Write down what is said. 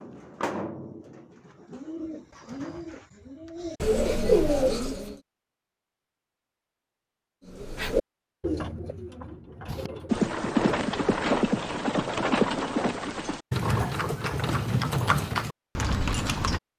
(no speech)